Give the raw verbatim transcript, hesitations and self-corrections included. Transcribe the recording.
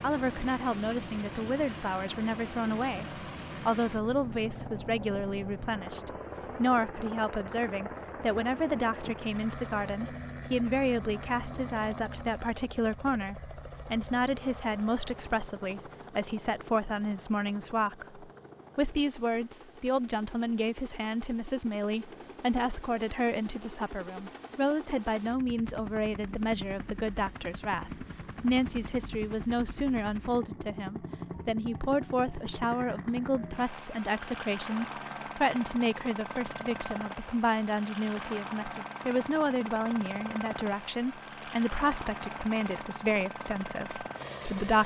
Oliver could not help noticing that the withered flowers were never thrown away, although the little vase was regularly replenished; nor could he help observing that whenever the doctor came into the garden, he invariably cast his eyes up to that particular corner, and nodded his head most expressively as he set forth on his morning's walk. With these words, the old gentleman gave his hand to Missus Maylie, and escorted her into the supper room. Rose had by no means overrated the measure of the good doctor's wrath. Nancy's history was no sooner unfolded to him than he poured forth a shower of mingled threats and execrations, threatened to make her the first victim of the combined ingenuity of Messrs. There was no other dwelling near in that direction, and the prospect it commanded was very extensive. To the doctor